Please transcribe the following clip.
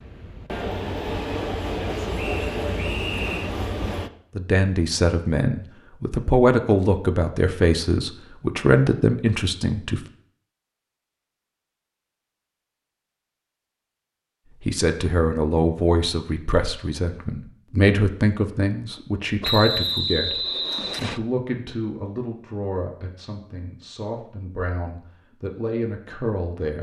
The dandy set of men, with a poetical look about their faces, which rendered them interesting to... He said to her in a low voice of repressed resentment, made her think of things which she tried to forget, and to look into a little drawer at something soft and brown that lay in a curl there.